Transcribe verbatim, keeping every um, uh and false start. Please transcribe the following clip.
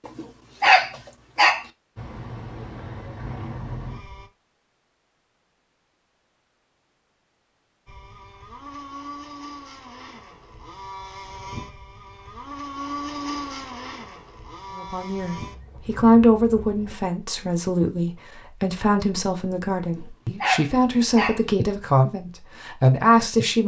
On the earth. He climbed over the wooden fence resolutely, and found himself in the garden. She found herself at the gate of a convent, and asked if she